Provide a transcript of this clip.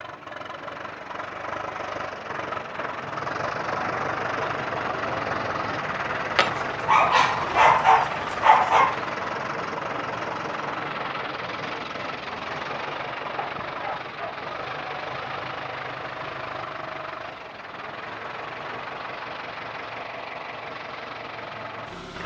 (no speech)